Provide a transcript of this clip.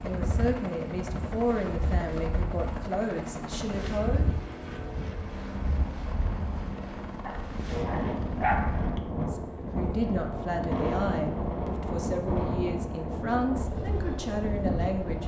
There were certainly at least 4 in the family who bought clothes at Shillitoe. Who did not flatter the eye, lived for several years in France, and could chatter in a language